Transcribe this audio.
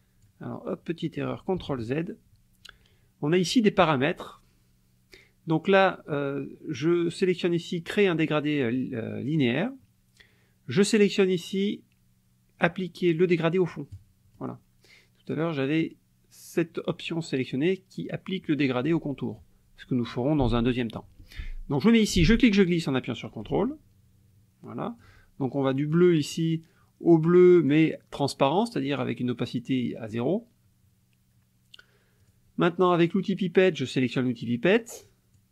Alors, hop, petite erreur, CTRL-Z. On a ici des paramètres. Donc là, je sélectionne ici créer un dégradé linéaire. Je sélectionne ici appliquer le dégradé au fond. Voilà. Tout à l'heure, j'avais cette option sélectionnée qui applique le dégradé au contour. Ce que nous ferons dans un deuxième temps. Donc je mets ici, je clique, je glisse en appuyant sur CTRL. Voilà. Donc on va du bleu ici au bleu, mais transparent, c'est-à-dire avec une opacité à 0. Maintenant, avec l'outil pipette, je sélectionne l'outil pipette.